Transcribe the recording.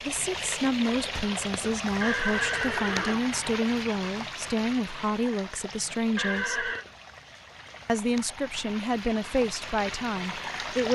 The 6 snub-nosed princesses now approached the fountain and stood in a row, staring with haughty looks at the strangers. As the inscription had been effaced by time,